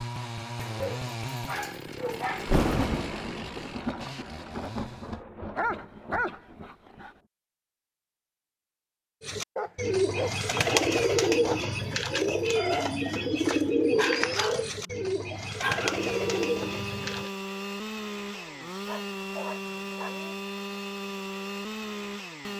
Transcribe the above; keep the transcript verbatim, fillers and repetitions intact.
(no speech)